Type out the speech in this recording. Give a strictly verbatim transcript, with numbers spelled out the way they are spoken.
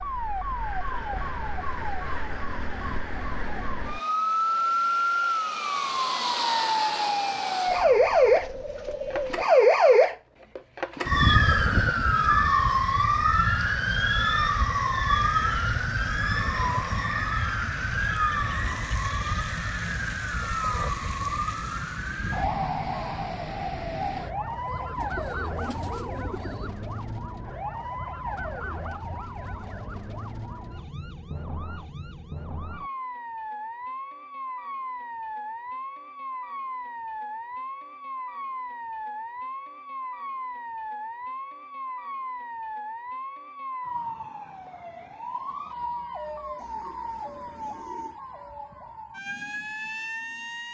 (no speech)